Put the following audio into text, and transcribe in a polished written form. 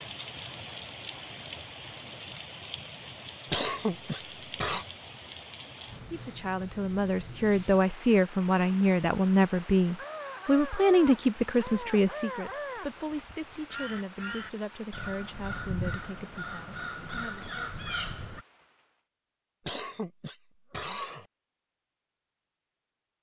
Keep the child until the mother is cured, though I fear, from what I hear, that will never be. We were planning to keep the Christmas tree a secret, but fully 50 children have been boosted up to the carriage house window to take a peek at it.